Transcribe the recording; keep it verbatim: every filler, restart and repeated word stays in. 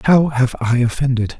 How have I offended?